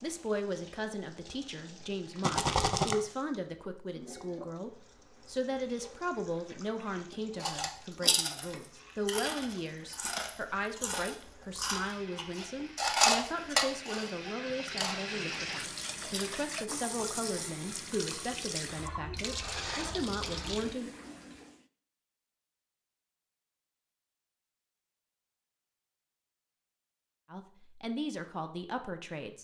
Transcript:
This boy was a cousin of the teacher, James Mott, who was fond of the quick-witted schoolgirl, so that it is probable that no harm came to her from breaking the rules. Though well in years, her eyes were bright, her smile was winsome, and I thought her face one of the loveliest I had ever looked upon. At the request of several colored men who respected their benefactors, Mr. Mott was born to and these are called the upper trades.